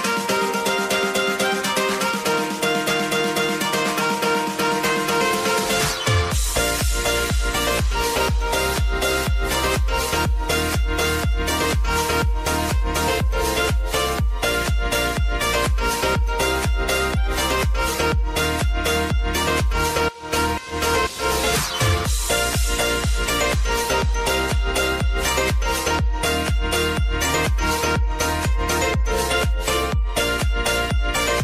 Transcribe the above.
(no speech)